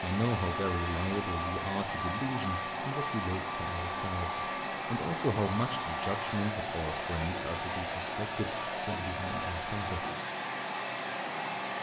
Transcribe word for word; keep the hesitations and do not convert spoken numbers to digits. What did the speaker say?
I know how very liable we are to delusion in what relates to ourselves, and also how much the judgments of our friends are to be suspected when we are in our favor.